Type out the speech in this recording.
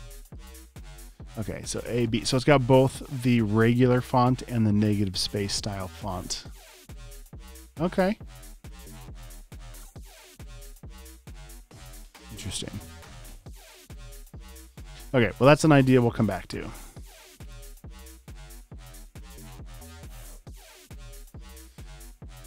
Okay, so A, B. So it's got both the regular font and the negative space style font. Okay. Interesting. Okay, well, that's an idea we'll come back to.